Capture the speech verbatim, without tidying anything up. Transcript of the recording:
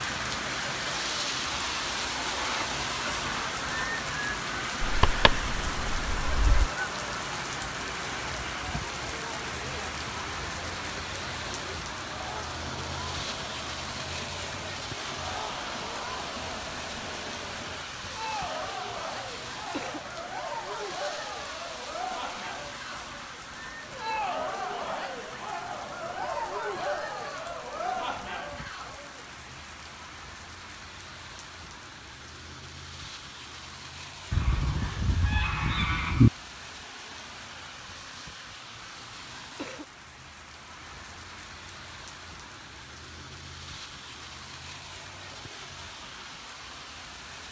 (no speech)